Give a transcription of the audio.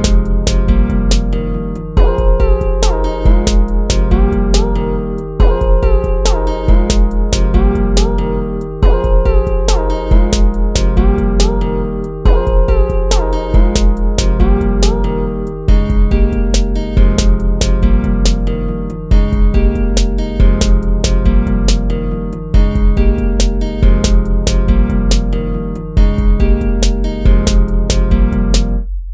(no speech)